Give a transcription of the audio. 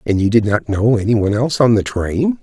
And you did not know anyone else on the train?